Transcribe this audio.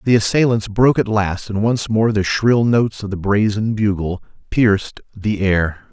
The assailants broke at last, and once more the shrill notes of the brazen bugle pierced the air.